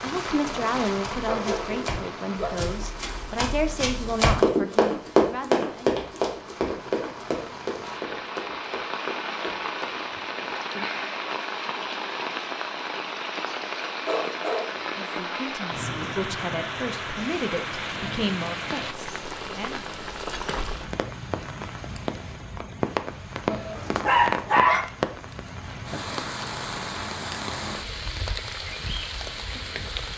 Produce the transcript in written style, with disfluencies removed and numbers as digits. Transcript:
I hope Mr. Allen will put on his greatcoat when he goes, but I dare say he will not, for he would rather be as the intimacy which had at first permitted it became more close, and